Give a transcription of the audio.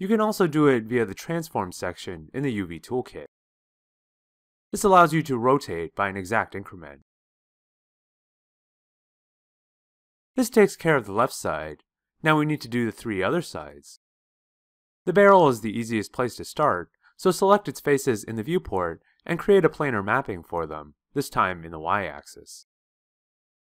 You can also do it via the Transform section in the UV toolkit. This allows you to rotate by an exact increment. This takes care of the left side. Now we need to do the 3 other sides. The barrel is the easiest place to start, so select its faces in the viewport and create a planar mapping for them, this time in the y-axis.